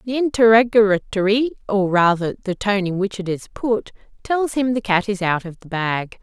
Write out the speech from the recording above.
The interrogatory, or rather the tone in which it is put, tells him the cat is out of the bag.